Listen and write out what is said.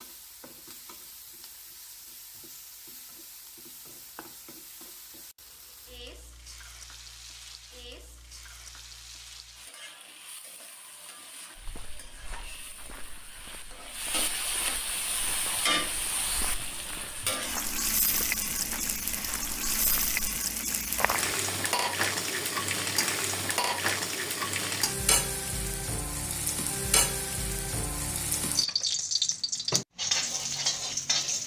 (no speech)